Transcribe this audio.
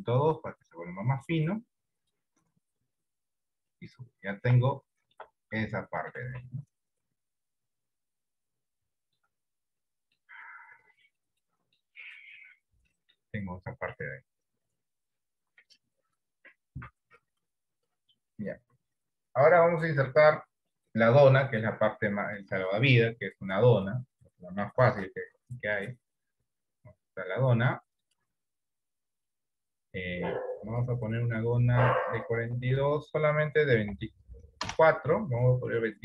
2 para que se vuelva más fino. Y ya tengo esa parte de ahí, ¿no? Tengo esa parte de ahí. Ya. Ahora vamos a insertar la dona, que es la parte más, el salvavidas, que es una dona, la más fácil que hay. Vamos a insertar la dona. Vamos a poner una dona de 42, solamente de 24. Vamos a poner 24.